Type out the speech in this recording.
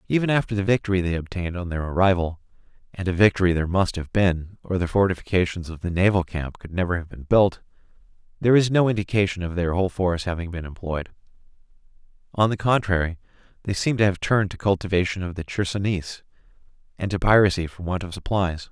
Even after the victory they obtained on their arrival, and a victory there must have been, or the fortifications of the naval camp could never have been built, there is no indication of their whole force having been employed. On the contrary, they seem to have turned to cultivation of the Chersonese, and to piracy for want of supplies.